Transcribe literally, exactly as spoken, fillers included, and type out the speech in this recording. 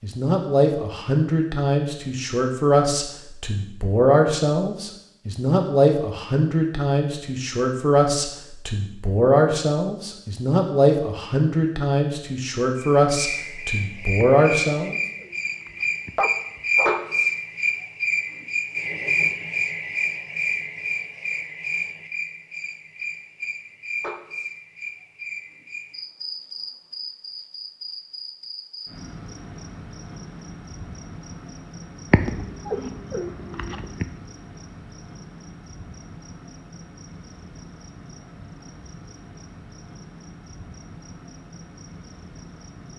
Is not life a hundred times too short for us to bore ourselves? Is not life a hundred times too short for us to bore ourselves? Is not life a hundred times too short for us to bore ourselves?